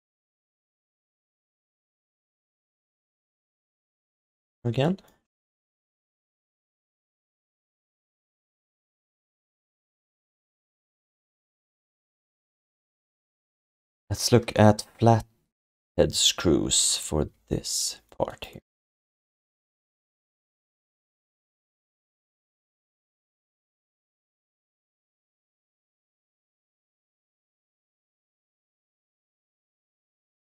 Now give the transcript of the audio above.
Again. Let's look at flathead screws for this part here.